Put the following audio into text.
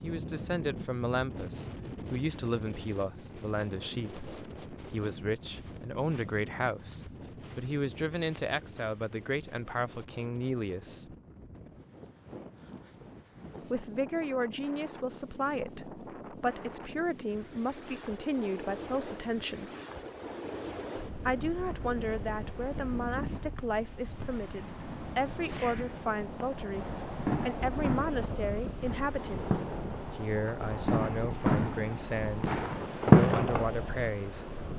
He was descended from Melampus, who used to live in Pylos, the land of sheep. He was rich, and owned a great house, but he was driven into exile by the great and powerful king Neleus. With vigor your genius will supply it, but its purity must be continued by close attention. I do not wonder that where the monastic life is permitted, every order finds votaries, and every monastery inhabitants. Here I saw no fine grained sand, no underwater prairies,